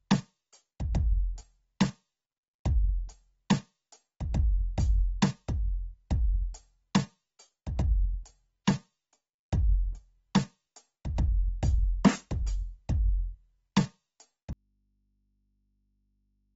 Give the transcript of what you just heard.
(no speech)